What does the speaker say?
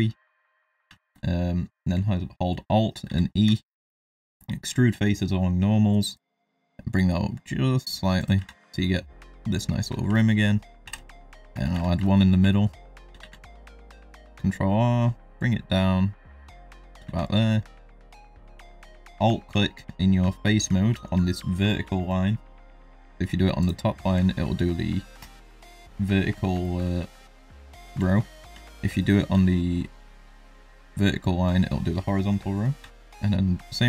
and then hold Alt and E. Extrude faces along normals, and bring that up just slightly so you get this nice little rim again. And I'll add one in the middle. Control R, bring it down about there. Alt click in your face mode on this vertical line. If you do it on the top line, it'll do the vertical row. If you do it on the vertical line, it'll do the horizontal row. And then same